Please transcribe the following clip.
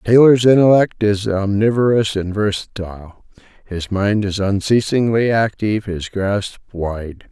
Taylor's intellect is omnivorous and versatile. His mind is unceasingly active, his grasp wide.